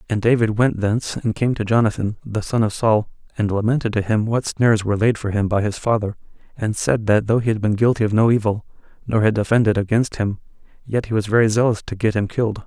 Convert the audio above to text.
And David went thence, and came to Jonathan, the son of Saul, and lamented to him what snares were laid for him by his father, and said that though he had been guilty of no evil, nor had offended against him, yet he was very zealous to get him killed.